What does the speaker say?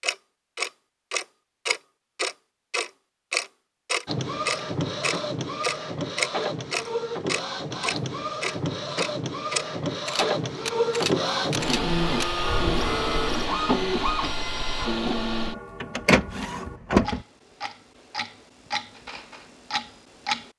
(no speech)